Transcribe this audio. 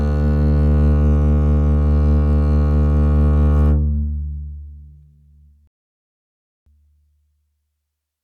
(no speech)